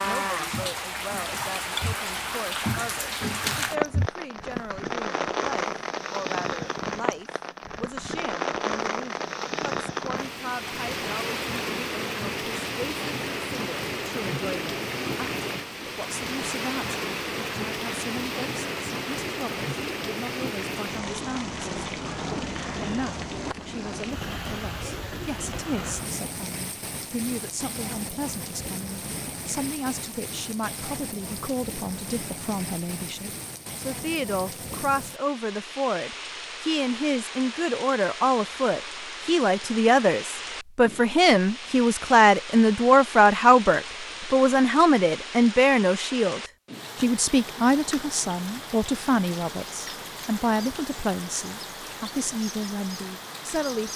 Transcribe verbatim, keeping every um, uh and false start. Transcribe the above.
nobody wrote as well as that in Tolkien's Chorus of Harvard, that there was a pretty generally human life, or rather, life, was a sham and an illusion. Puck's corncob pipe and all those things were persuasively single. True enjoyment. What's the use of that? You can't have so many ghosts. Missus Roberts did not always quite understand the system. And now, she was a little at a loss. Yes, it is, said Fanny, who knew that something unpleasant was coming, something as to which she might probably be called upon to differ from her ladyship. So Theodore crossed over the ford, he and his in good order all afoot, he like to the others. But for him he was clad in the dwarf-rod hauberk, but was unhelmeted and bare no shield. She would speak either to her son or to Fanny Roberts, and by a little diplomacy, at this eager rendezvous, suddenly